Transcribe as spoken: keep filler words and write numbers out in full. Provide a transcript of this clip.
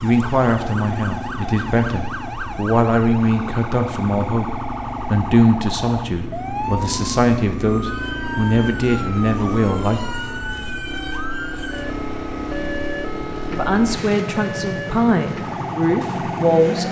You inquire after my health. It is better, for while I remain cut off from all hope, and doomed to solitude, or the society of those who never did and never will like me. Of unsquared trunks of pine, roof, walls,